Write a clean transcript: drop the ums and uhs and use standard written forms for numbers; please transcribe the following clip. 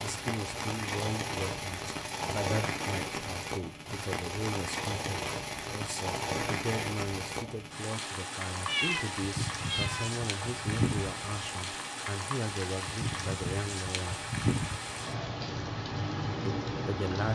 The skin was still well developed, but I had my tool because the wool was heated. Also, the dead man was seated close to the fire. Introduced by someone whose name we were Asha, and here they were greeted by the young lawyer. But the last